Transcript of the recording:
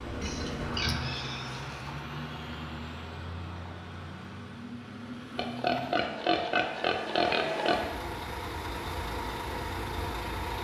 (no speech)